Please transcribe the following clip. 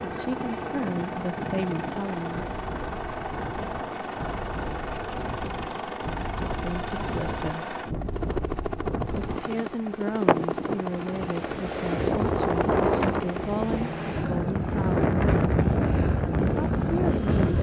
She preferred the Flame of Solomon. Still gave his wisdom. With tears and groans he related the sad fortune which had befallen his golden crown prince. "How feared he